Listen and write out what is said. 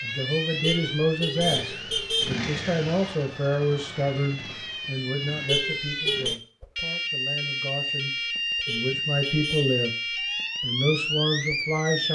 Jehovah did as Moses asked. But this time also Pharaoh was stubborn and would not let the people go. Depart the land of Goshen, in which my people live, and no swarms of flies shall